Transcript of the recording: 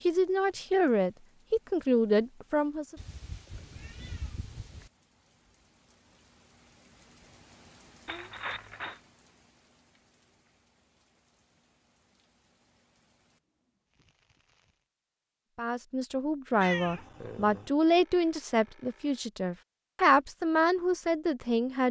He did not hear it. He concluded from his... past Mr. Hoopdriver, but too late to intercept the fugitive. Perhaps the man who said the thing had